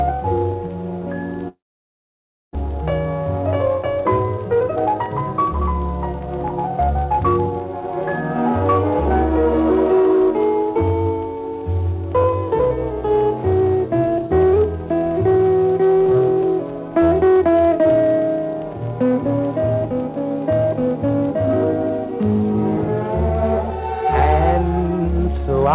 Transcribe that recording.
(no speech)